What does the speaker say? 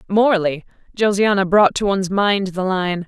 Morally, Josiana brought to one's mind the line,